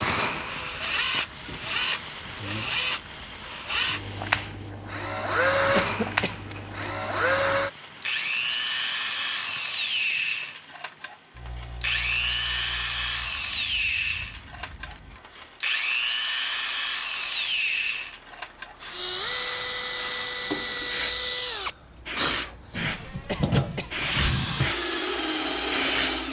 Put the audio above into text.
(no speech)